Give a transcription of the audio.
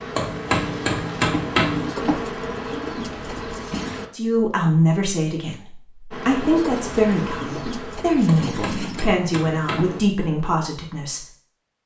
I'll never say it again. I think that's very common, very noble," Pansy went on with deepening positiveness.